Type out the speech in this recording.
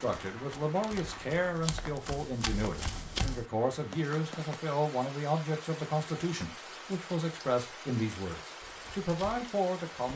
constructed with laborious care and skillful ingenuity in the course of years to fulfill one of the objects of the Constitution, which was expressed in these words: to provide for the common